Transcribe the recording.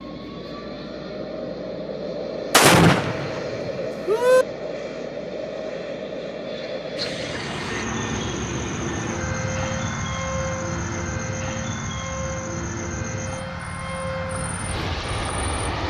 (no speech)